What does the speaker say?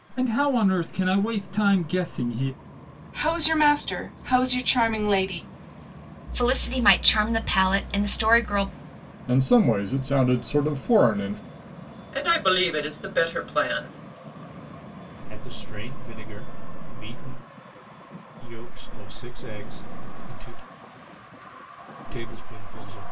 And how on earth can I waste time guessing here? How's your master? How's your charming lady? Felicity might charm the palate, and the Story Girl... In some ways it sounded sort of foreign and I believe it is the better plan. Add the strained vinegar, beaten yolks of 6 eggs, and 2 tablespoonfuls of